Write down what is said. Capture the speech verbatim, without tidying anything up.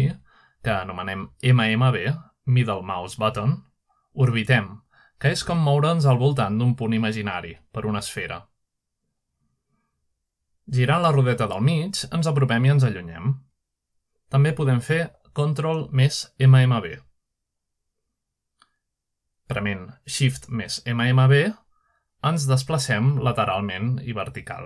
que anomenem M M B, Middle Mouse Button, orbitem, que és com moure'ns al voltant d'un punt imaginari, per una esfera. Girant la rodeta del mig, ens apropem i ens allunyem. També podem fer Control més M M B. Prement Shift més M M B, ens desplacem lateralment i vertical.